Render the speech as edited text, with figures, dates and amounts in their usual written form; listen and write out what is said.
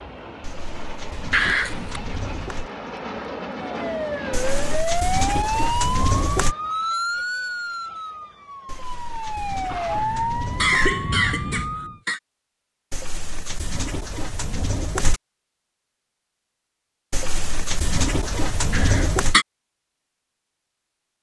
(no speech)